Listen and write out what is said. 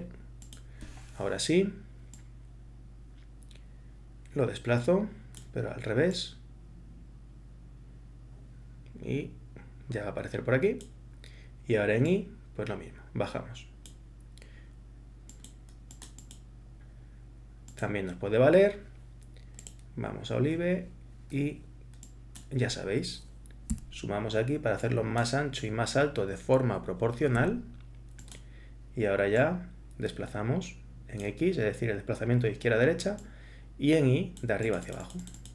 Ahora sí. Lo desplazo, pero al revés. Y ya va a aparecer por aquí. Y ahora en I, pues lo mismo, bajamos. También nos puede valer. Vamos a Olive y ya sabéis, sumamos aquí para hacerlo más ancho y más alto de forma proporcional. Y ahora ya desplazamos en X, es decir, el desplazamiento de izquierda a derecha, y en Y de arriba hacia abajo.